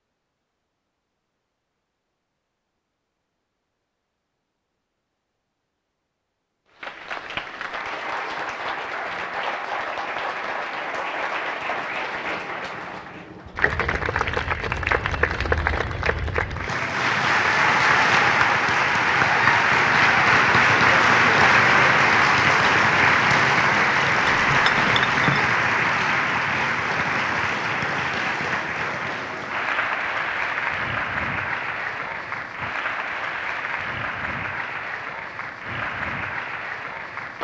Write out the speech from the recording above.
(no speech)